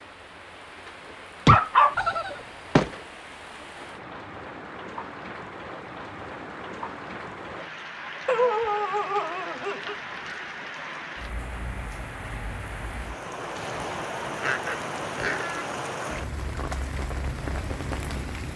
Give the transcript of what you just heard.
(no speech)